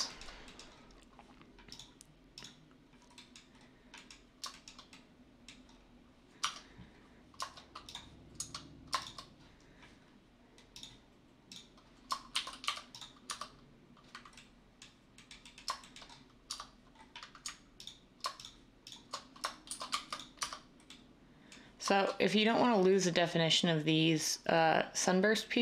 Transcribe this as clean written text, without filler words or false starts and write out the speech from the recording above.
So if you don't want to lose the definition of these sunburst pieces,